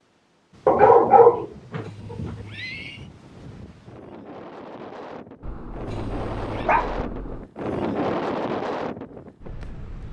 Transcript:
(no speech)